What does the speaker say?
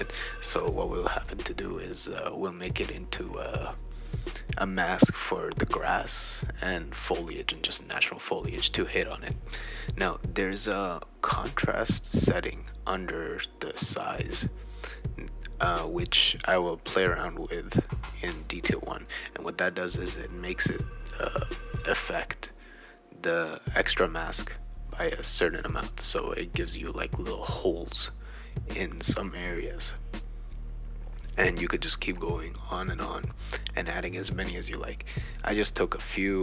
So what we'll happen to do is we'll make it into a mask for the grass and foliage and just natural foliage to hit on it. Now there's a contrast setting under the size, which I will play around with in detail 1, and what that does is it makes it affect the extra mask by a certain amount, so it gives you like little holes in some areas, and you could just keep going on and adding as many as you like. I just took a few